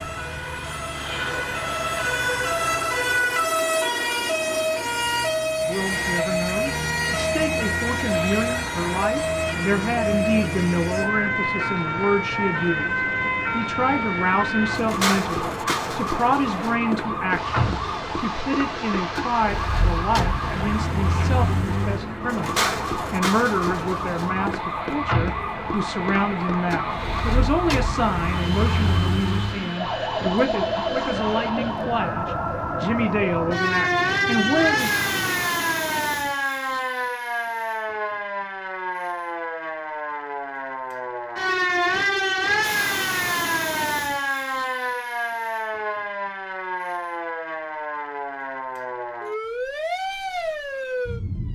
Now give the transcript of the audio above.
We'll never know. The stake a fortune of millions for life. There had indeed been no overemphasis in the words she had used. He tried to rouse himself mentally, to prod his brain to action, to pit it in a fight for life against these self-confessed criminals and murderers with their mask of torture who surrounded him now. It was only a sign, a motion of the leader's hand, and with it, quick as a lightning flash, Jimmie Dale was in action. And where is